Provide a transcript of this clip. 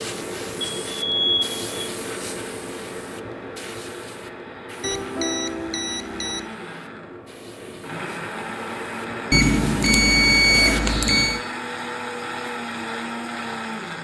(no speech)